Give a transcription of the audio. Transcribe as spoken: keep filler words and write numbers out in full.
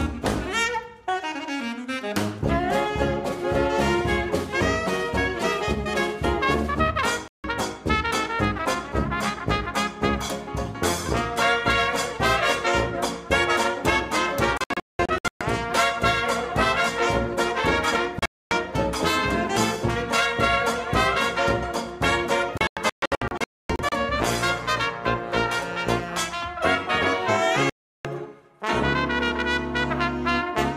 (no speech)